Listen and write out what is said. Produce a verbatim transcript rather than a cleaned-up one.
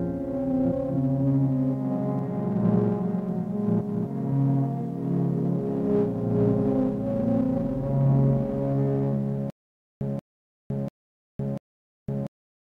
(no speech)